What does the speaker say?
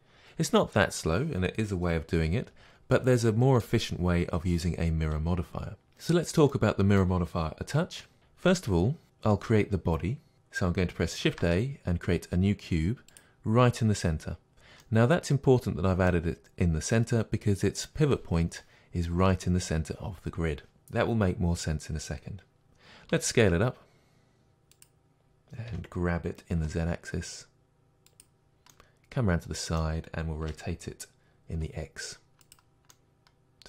It's not that slow, and it is a way of doing it, but there's a more efficient way of using a mirror modifier. So let's talk about the mirror modifier a touch. First of all, I'll create the body. So I'm going to press Shift A and create a new cube right in the center. Now that's important that I've added it in the center because its pivot point is right in the center of the grid. That will make more sense in a second. Let's scale it up and grab it in the Z-axis. Come around to the side and we'll rotate it in the X.